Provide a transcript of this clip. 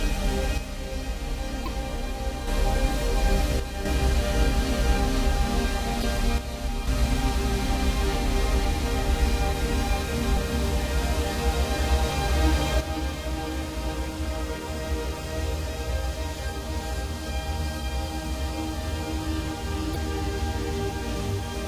(no speech)